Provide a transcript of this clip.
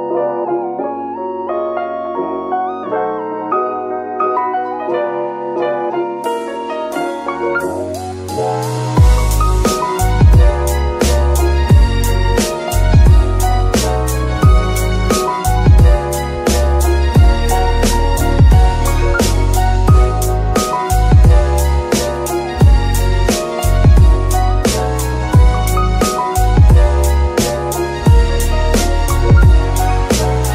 (no speech)